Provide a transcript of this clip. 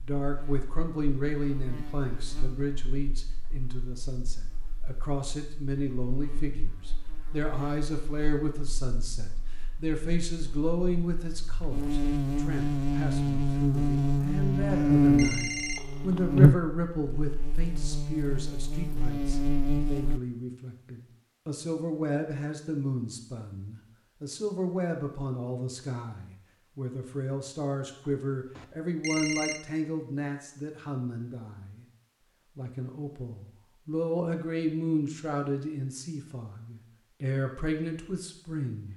Dark with crumbling railing and planks, the bridge leads into the sunset. Across it, many lonely figures, their eyes aflare with the sunset, their faces glowing with its colors, tramp passing through. And that other night, when the river rippled with faint spears of streetlights, vaguely reflected. A silver web has the moon spun, a silver web upon all the sky, where the frail stars quiver, every one like tangled gnats that hum and die. Like an opal, lo, a gray moon shrouded in sea fog, air pregnant with spring,